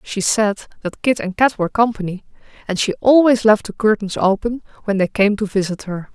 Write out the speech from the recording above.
She said that Kit and Kat were company, and she always left the curtains open when they came to visit her.